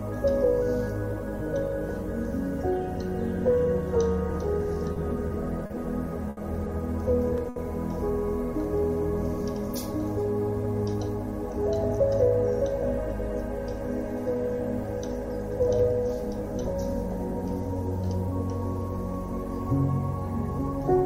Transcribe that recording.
(no speech)